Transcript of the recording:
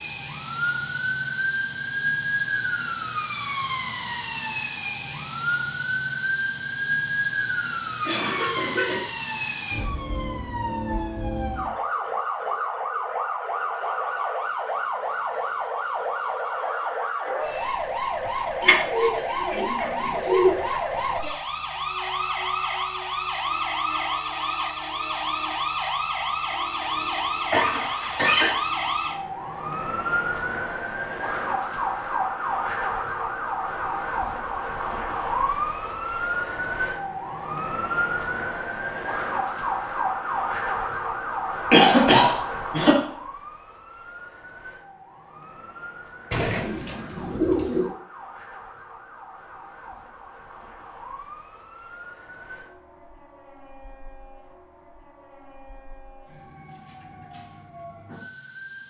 (no speech)